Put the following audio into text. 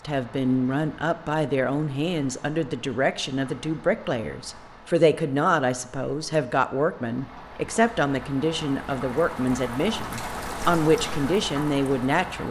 have been run up by their own hands under the direction of the 2 bricklayers. For they could not, I suppose, have got workmen, except on the condition of the workmen's admission, on which condition they would naturally